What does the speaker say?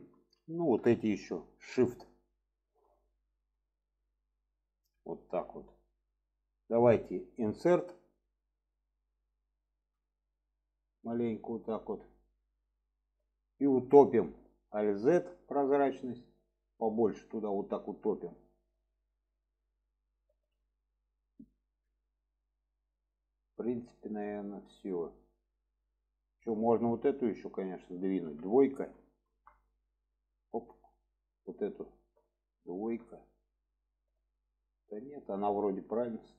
Ну, вот эти еще. Shift. Вот так вот. Давайте Insert. Маленько вот так вот. И утопим Alt-Z прозрачность. Побольше туда вот так утопим. В принципе, наверное, все. Что, можно вот эту еще, конечно, двинуть. Двойка. Оп. Вот эту. Двойка. Да нет, она вроде правильно